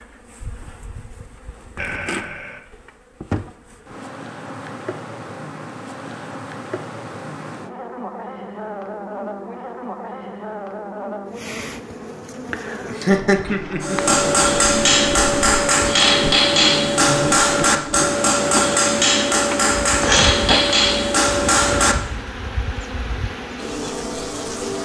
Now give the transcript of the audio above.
(no speech)